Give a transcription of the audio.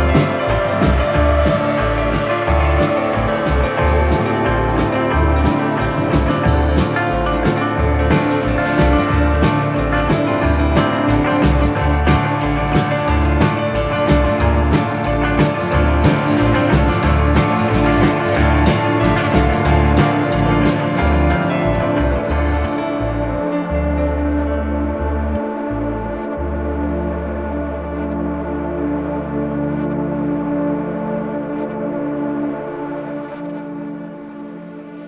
(no speech)